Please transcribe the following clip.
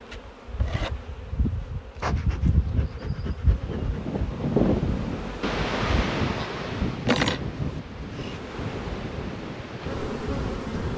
(no speech)